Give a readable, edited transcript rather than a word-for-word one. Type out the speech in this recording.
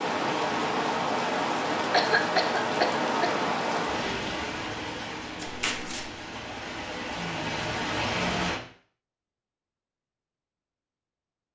(no speech)